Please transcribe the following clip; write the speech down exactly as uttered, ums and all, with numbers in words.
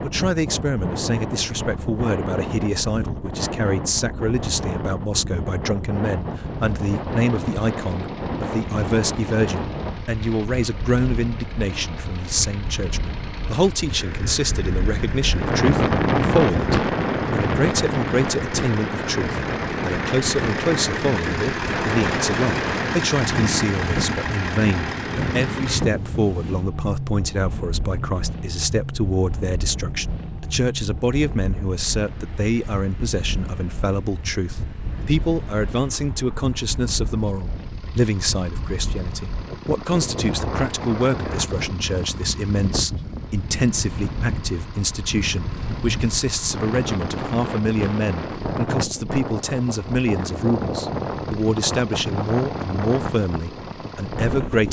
Or try the experiment of saying a disrespectful word about a hideous idol which is carried sacrilegiously about Moscow by drunken men under the name of the icon of the Iversky Virgin, and you will raise a groan of indignation from these same churchmen. The whole teaching consisted in the recognition of truth and following it, in a greater and greater attainment of truth, and a closer and closer following of it in the acts of love. They try to conceal this, but in vain. Every step forward along the path pointed out for us by Christ is a step toward their destruction. The church is a body of men who assert that they are in possession of infallible truth. People are advancing to a consciousness of the moral, living side of Christianity. What constitutes the practical work of this Russian church, this immense, intensively active institution, which consists of a regiment of half a million men and costs the people tens of millions of rubles, toward establishing more and more firmly an ever greater